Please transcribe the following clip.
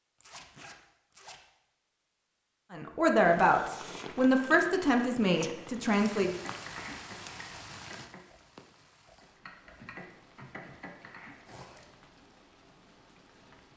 or thereabouts, when the first attempt is made to translate